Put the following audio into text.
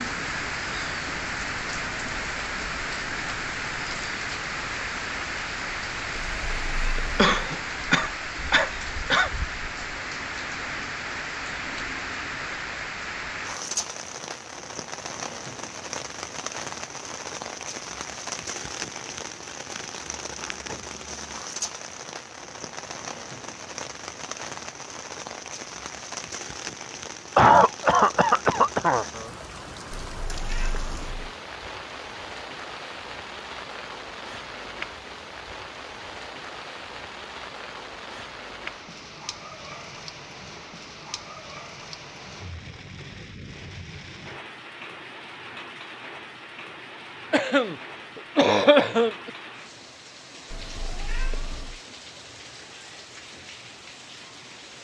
(no speech)